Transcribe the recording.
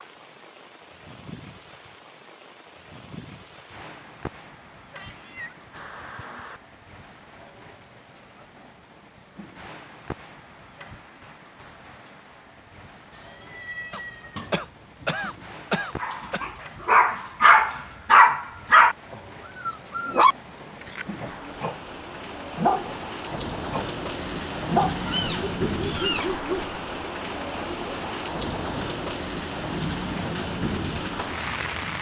(no speech)